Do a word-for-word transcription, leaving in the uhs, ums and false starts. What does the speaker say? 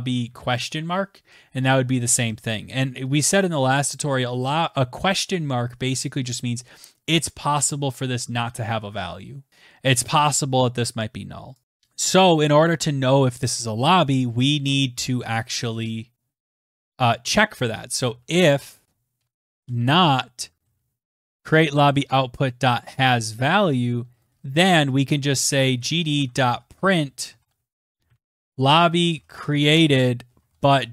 be question mark, and that would be the same thing. And we said in the last tutorial, a, lot, a question mark basically just means it's possible for this not to have a value. It's possible that this might be null. So in order to know if this is a lobby, we need to actually uh, check for that. So if not create lobby output dot has value, then we can just say G D dot print lobby created but